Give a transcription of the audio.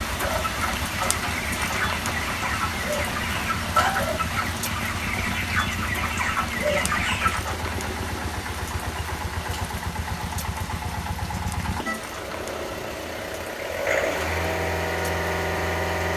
(no speech)